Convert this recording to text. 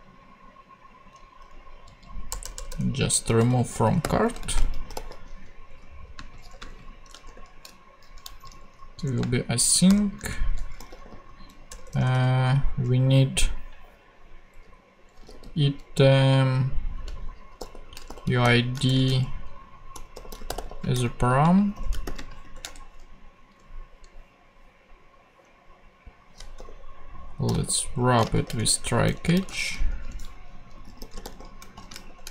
Just remove from cart. It will be async. We need item UID as a param. Let's wrap it with try catch.